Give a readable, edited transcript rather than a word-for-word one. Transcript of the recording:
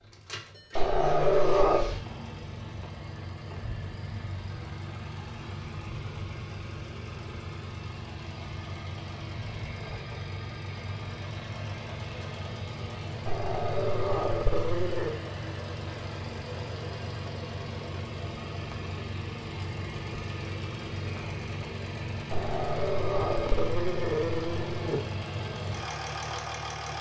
(no speech)